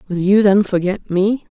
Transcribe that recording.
Will you then forget me?